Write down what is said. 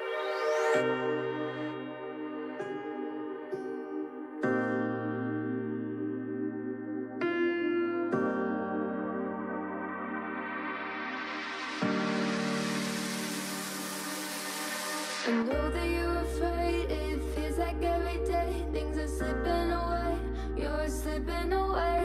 I know that you're afraid, it feels like every day things are slipping away, you're slipping away.